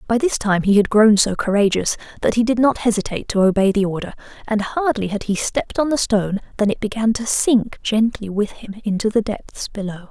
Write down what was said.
By this time he had grown so courageous that he did not hesitate to obey the order, and hardly had he stepped on the stone than it began to sink gently with him into the depths below.